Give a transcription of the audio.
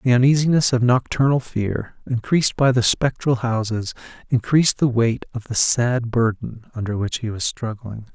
The uneasiness of nocturnal fear, increased by the spectral houses, increased the weight of the sad burden under which he was struggling.